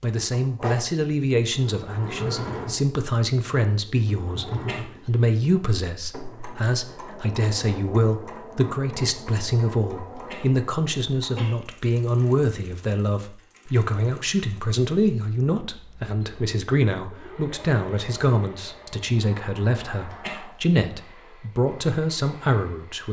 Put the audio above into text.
May the same blessed alleviations of anxious, sympathizing friends be yours, and may you possess, as I dare say you will, the greatest blessing of all, in the consciousness of not being unworthy of their love. You're going out shooting presently, are you not? And Mrs. Greenow looked down at his garments. Mr. Cheesacre had left her. Jeanette brought to her some arrowroot